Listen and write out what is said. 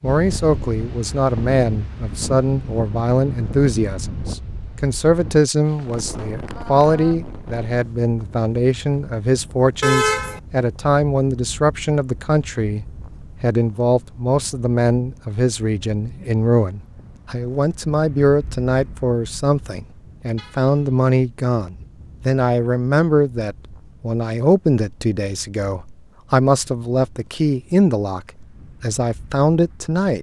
Maurice Oakley was not a man of sudden or violent enthusiasms. Conservatism was the quality that had been the foundation of his fortunes at a time when the disruption of the country had involved most of the men of his region in ruin. I went to my bureau tonight for something and found the money gone. Then I remembered that when I opened it 2 days ago, I must have left the key in the lock, as I found it tonight.